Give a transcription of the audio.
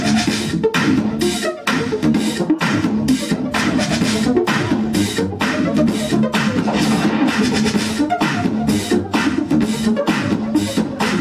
(no speech)